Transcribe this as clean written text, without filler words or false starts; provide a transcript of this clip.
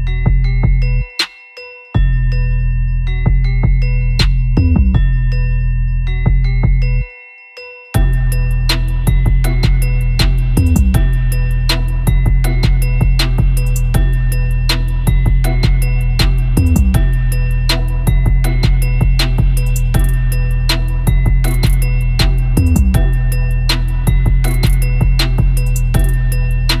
(no speech)